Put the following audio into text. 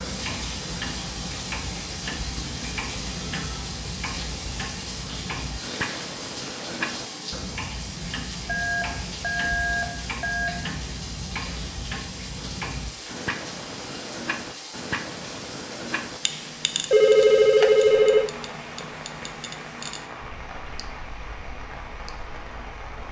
(no speech)